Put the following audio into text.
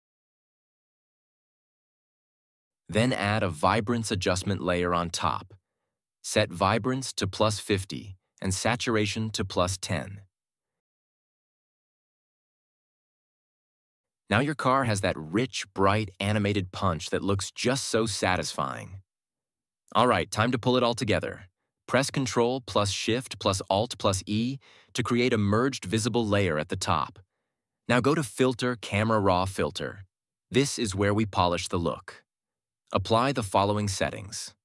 Then add a vibrance adjustment layer on top. Set vibrance to +50 and saturation to +10. Now your car has that rich, bright, animated punch that looks just so satisfying. All right, time to pull it all together. Press Ctrl + Shift + Alt + E to create a merged visible layer at the top. Now go to Filter, Camera Raw Filter. This is where we polish the look. Apply the following settings.